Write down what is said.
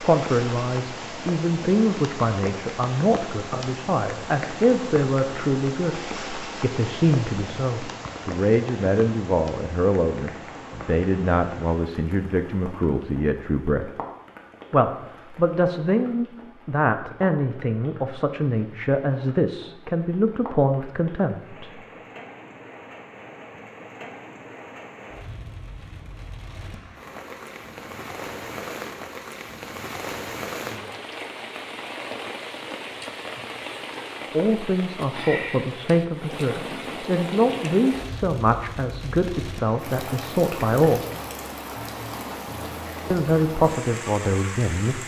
Contrariwise, even things which by nature are not good are desired, as if they were truly good, if they seem to be so. The rage of Madame Duval at her elopement abated not while this injured victim of cruelty yet drew breath. Well, but does then that anything of such a nature as this can be looked upon with contempt? All things are sought for the sake of the good. It is not this so much as good itself that is sought by all. In very positive order again,